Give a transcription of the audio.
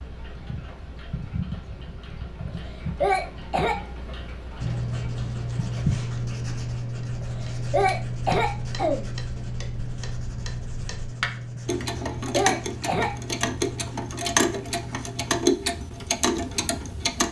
(no speech)